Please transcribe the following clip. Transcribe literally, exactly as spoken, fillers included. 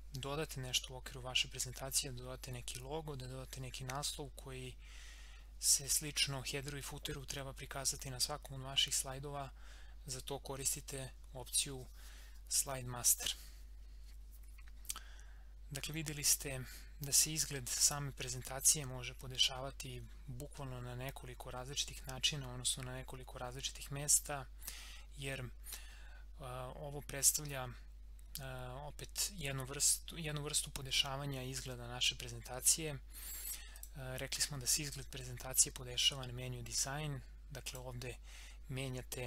dodate nešto u okviru vaše prezentacije, da dodate neki logo, da dodate neki naslov koji se slično headeru i footeru treba prikazati na svakom od vaših slajdova. Za to koristite opciju Slide Master. Dakle, vidjeli ste da se izgled same prezentacije može podešavati bukvalno na nekoliko različitih načina, odnosno na nekoliko različitih mesta, jer ovo predstavlja opet jednu vrstu, jednu vrstu podešavanja izgleda naše prezentacije. Rekli smo da se izgled prezentacije podešava na menu Design, dakle ovdje menjate